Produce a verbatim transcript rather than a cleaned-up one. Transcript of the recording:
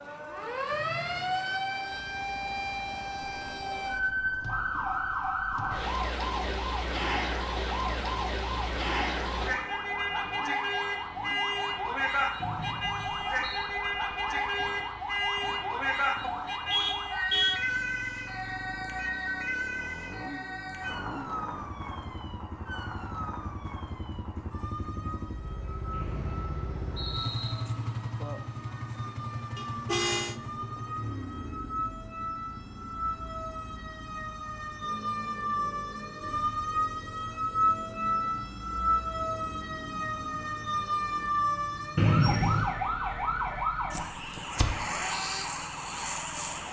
(no speech)